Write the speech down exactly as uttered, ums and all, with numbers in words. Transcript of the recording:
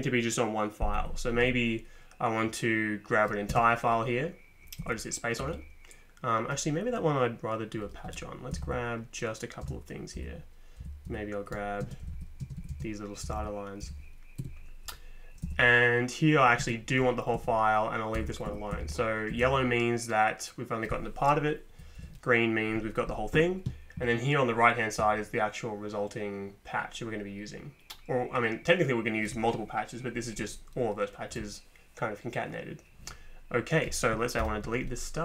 to be just on one file. So maybe I want to grab an entire file here. I'll just hit space on it. Um, actually, maybe that one I'd rather do a patch on. Let's grab just a couple of things here. Maybe I'll grab these little starter lines. And here I actually do want the whole file, and I'll leave this one alone. So yellow means that we've only gotten a part of it. Green means we've got the whole thing. And then here on the right-hand side is the actual resulting patch that we're going to be using. Or, I mean, technically we're going to use multiple patches, but this is just all of those patches kind of concatenated. Okay, so let's say I want to delete this stuff.